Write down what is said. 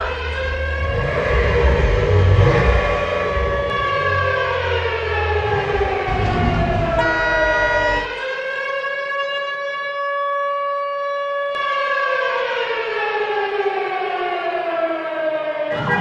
(no speech)